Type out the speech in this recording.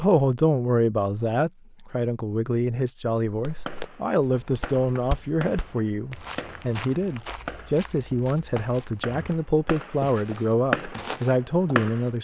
"Oh, don't worry about that," cried Uncle Wiggily in his jolly voice. "I'll lift the stone off your head for you." And he did, just as he once had helped a Jack-in-the-Pulpit flower to grow up, as I've told you in another